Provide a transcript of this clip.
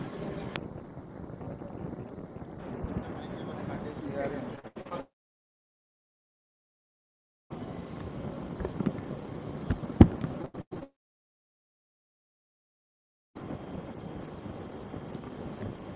(no speech)